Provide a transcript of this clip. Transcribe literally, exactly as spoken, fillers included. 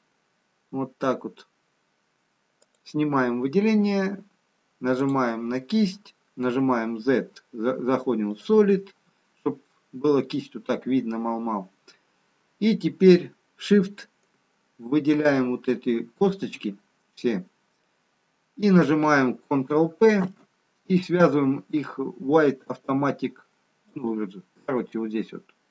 Вот так вот. Снимаем выделение, нажимаем на кисть, нажимаем Z, заходим в Solid, чтобы было кистью так видно мал-мал. И теперь Shift, выделяем вот эти косточки все. И нажимаем контрол-P и связываем их White Automatic. Ну, короче, вот здесь вот.